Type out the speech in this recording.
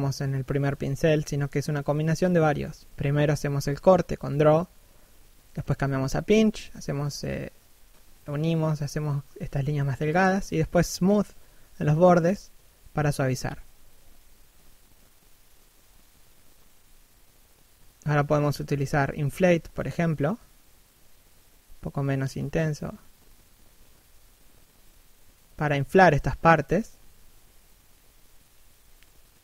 en el primer pincel, sino que es una combinación de varios. Primero hacemos el corte con Draw, después cambiamos a Pinch, unimos, hacemos estas líneas más delgadas y después Smooth en los bordes para suavizar. Ahora podemos utilizar Inflate, por ejemplo, un poco menos intenso, para inflar estas partes.